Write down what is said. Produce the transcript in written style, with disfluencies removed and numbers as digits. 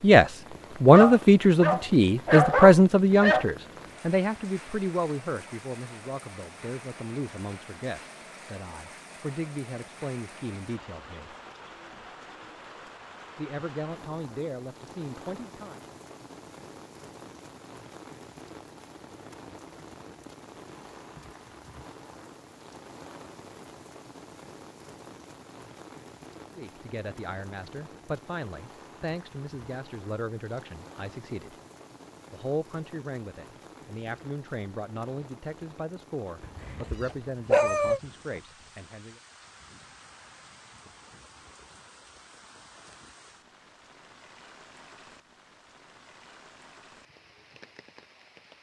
Yes, one of the features of the tea is the presence of the youngsters, and they have to be pretty well rehearsed before Mrs. Rockerbilt dares let them loose amongst her guests, said I, for Digby had explained the scheme in detail to me. The ever-gallant Tommy Dare left the scene 20 times. To get at the Ironmaster, but finally, thanks to Mrs. Gaster's letter of introduction, I succeeded. The whole country rang with it, and the afternoon train brought not only detectives by the score, but the representatives of the Constant Scrapes and Henry...